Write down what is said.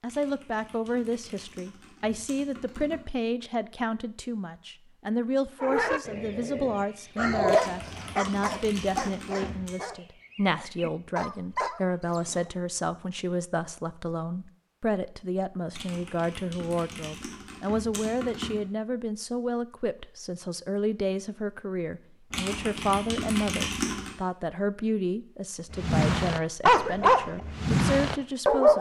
As I look back over this history, I see that the printed page had counted too much, and the real forces of the visible arts in America had not been definitely enlisted. Nasty old dragon, Arabella said to herself when she was thus left alone. Bred it to the utmost in regard to her wardrobe, and was aware that she had never been so well equipped since those early days of her career in which her father and mother thought that her beauty, assisted by a generous expenditure, would serve to dispose of